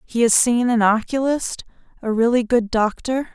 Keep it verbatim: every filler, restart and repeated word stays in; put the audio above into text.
He has seen an oculist, a really good doctor.